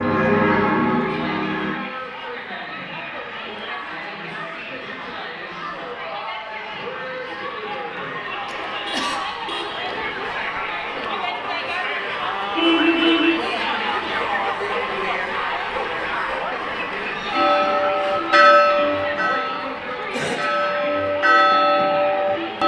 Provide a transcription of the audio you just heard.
(no speech)